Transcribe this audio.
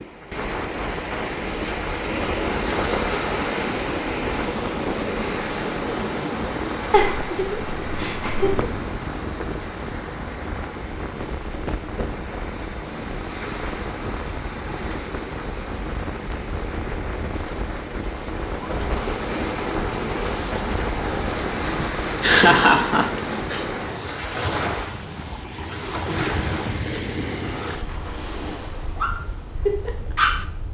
(no speech)